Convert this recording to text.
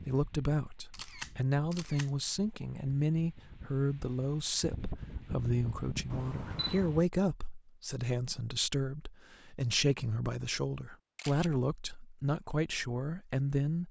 They looked about, and now the thing was sinking, and Minnie heard the low sip of the encroaching water. "Here, wake up," said Hansen, disturbed, and shaking her by the shoulder. The latter looked not quite sure, and then